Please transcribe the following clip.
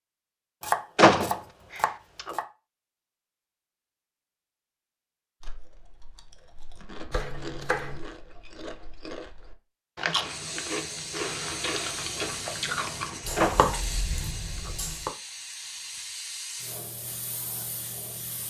(no speech)